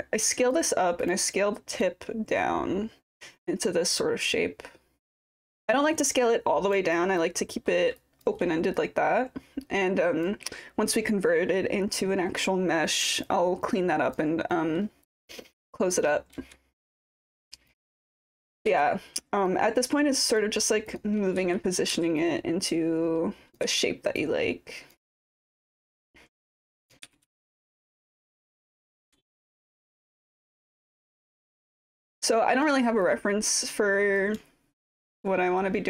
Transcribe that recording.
I scale this up and I scale the tip down into this sort of shape. I don't like to scale it all the way down. I like to keep it open-ended like that. And once we convert it into an actual mesh, I'll clean that up and close it up. Yeah, at this point it's sort of just like moving and positioning it into a shape that you like. So I don't really have a reference for what I want to be